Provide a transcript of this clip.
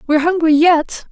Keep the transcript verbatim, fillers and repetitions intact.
We're hungry yet?